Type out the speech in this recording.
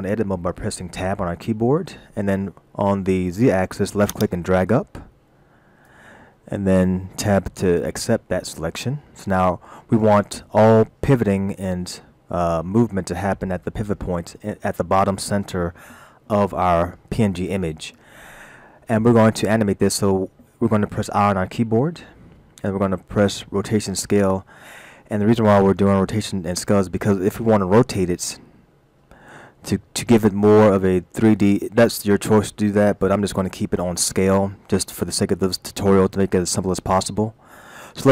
Edit mode by pressing tab on our keyboard, and then on the Z-axis left click and drag up, and then tab to accept that selection. So now we want all pivoting and movement to happen at the pivot point at the bottom center of our PNG image, and we're going to animate this. So we're going to press I on our keyboard, and we're going to press rotation scale. And the reason why we're doing rotation and scale is because if we want to rotate it to give it more of a 3D, that's your choice to do that, but I'm just going to keep it on scale just for the sake of this tutorial to make it as simple as possible.